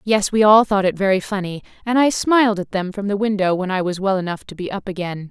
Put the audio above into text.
Yes, we all thought it very funny, and I smiled at them from the window when I was well enough to be up again.